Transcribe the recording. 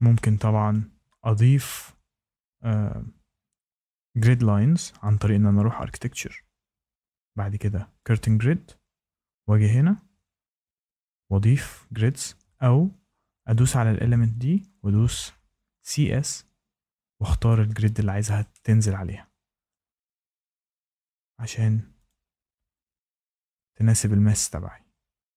ممكن طبعا أضيف grid lines عن طريق إن أنا أروح architecture، بعد كده curtain grid، واجي هنا واضيف grids، أو أدوس على element دي وأدوس CS واختار الجريد اللي عايزها تنزل عليها عشان تناسب الماس تبعي.